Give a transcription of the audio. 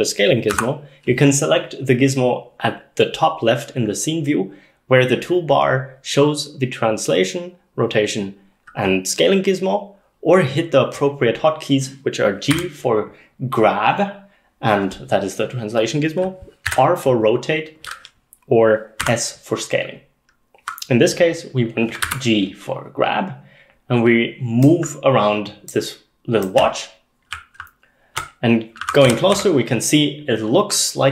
the scaling gizmo, you can select the gizmo at the top left in the scene view, where the toolbar shows the translation, rotation, and scaling gizmo, or hit the appropriate hotkeys, which are G for grab, and that is the translation gizmo, R for rotate, or S for scaling. In this case, we want G for grab, and we move around this little watch. And going closer, we can see it looks like